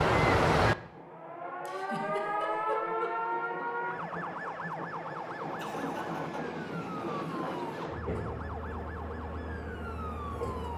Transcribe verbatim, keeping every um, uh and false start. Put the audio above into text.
(no speech)